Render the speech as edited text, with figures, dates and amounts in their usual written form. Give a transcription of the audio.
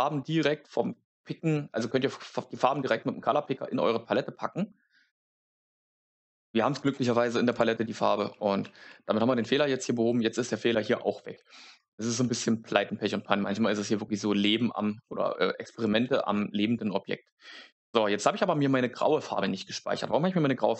Farben direkt vom Picken, also könnt ihr die Farben direkt mit dem Color Picker in eure Palette packen. Wir haben es glücklicherweise in der Palette, die Farbe, und damit haben wir den Fehler jetzt hier behoben. Jetzt ist der Fehler hier auch weg. Das ist so ein bisschen Pleiten, Pech und Pannen. Manchmal ist es hier wirklich so Experimente am lebenden Objekt. So, jetzt habe ich aber mir meine graue Farbe nicht gespeichert. Warum habe ich mir meine graue